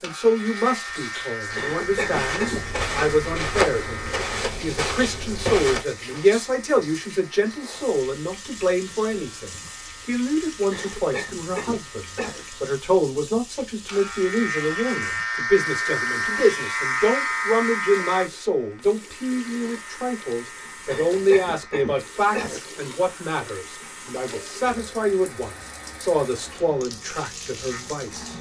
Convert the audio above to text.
And so you must be told. You understand? I was unfair to her. She is a Christian soul, gentlemen. Yes, I tell you, she's a gentle soul and not to blame for anything. He alluded once or twice to her husband, but her tone was not such as to make the allusion a warning. To business, gentlemen, to business, and don't rummage in my soul. Don't tease me with trifles, but only ask me about facts and what matters, and I will satisfy you at once. Saw the squalid tract of her vice.